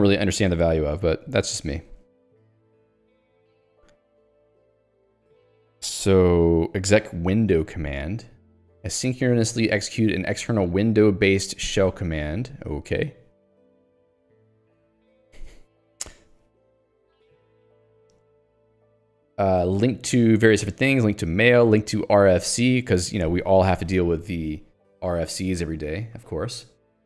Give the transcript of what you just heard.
really understand the value of, but that's just me. So exec window command, asynchronously execute an external window-based shell command. Okay. Link to various different things, link to mail, link to RFC, because, you know, we all have to deal with the RFCs every day, of course.